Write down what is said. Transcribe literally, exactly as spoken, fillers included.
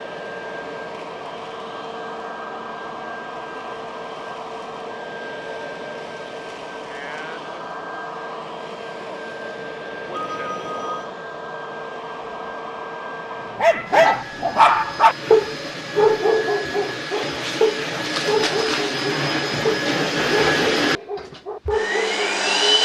(no speech)